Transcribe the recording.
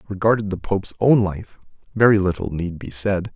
regarded the Pope's own life, very little need be said,